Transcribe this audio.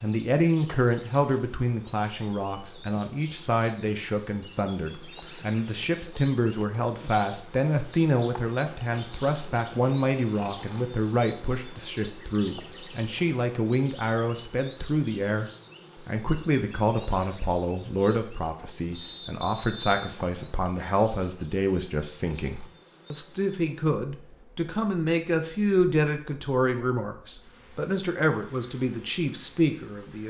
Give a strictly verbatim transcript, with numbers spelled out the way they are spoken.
and the eddying current held her between the clashing rocks, and on each side they shook and thundered, and the ship's timbers were held fast. Then Athena with her left hand thrust back one mighty rock, and with her right pushed the ship through, and she like a winged arrow sped through the air. And quickly they called upon Apollo, lord of prophecy, and offered sacrifice upon the health as the day was just sinking. Asked if he could, to come and make a few dedicatory remarks, but Mister Everett was to be the chief speaker of the